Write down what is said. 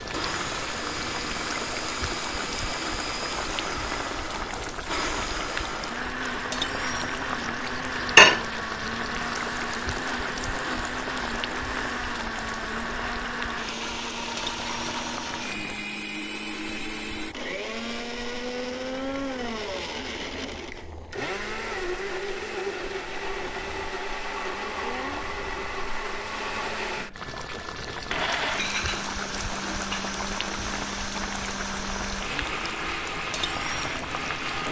(no speech)